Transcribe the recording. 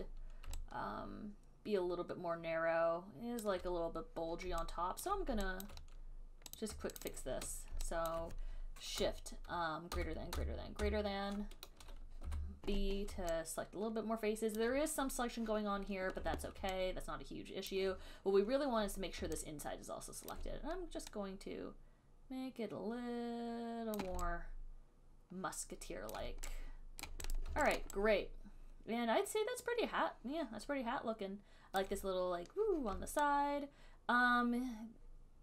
be a little bit more narrow. It is like a little bit bulgy on top, so I'm gonna just quick fix this. So shift greater than B to select a little bit more faces. There is some selection going on here, but that's okay. That's not a huge issue. What we really want is to make sure this inside is also selected. And I'm just going to make it a little more musketeer-like. All right, great. And I'd say that's pretty hat. Yeah, that's pretty hat looking. I like this little like woo on the side.